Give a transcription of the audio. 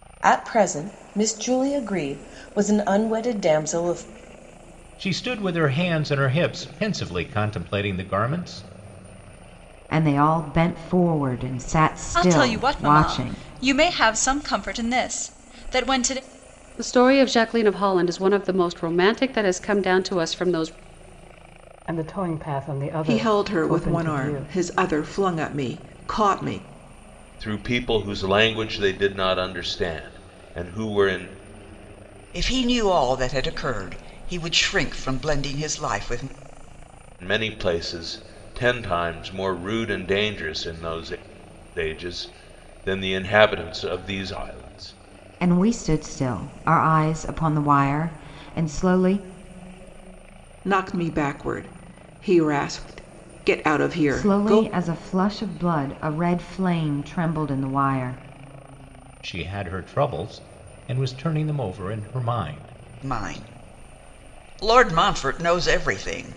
At present, Miss Julia Greeb was an unwedded damsel of... She stood with her hands on her hips, pensively contemplating the garments. And they all bent forward and sat still, I'll tell you what, Mamma, watching. You may have some comfort in this, that when today... The story of Jacqueline of Holland is one of the most romantic that has come down to us from those... And the towing path on the other... He held her with one arm, his other flung at me, caught me. Through people whose language they did not understand, and who were in... If he knew all that had occurred, he would shrink from blending his life with... In many places, 10 times more rude and dangerous in those ages than the inhabitants of these islands. And we stood still, our eyes upon the wire, and slowly... Knocked me backward. He rasped, "Get out of here." Slowly, as a flush of blood, a red flame trembled in the wire. She had her troubles, and was turning them over in her mind. Mine. Lord Montfort knows everything.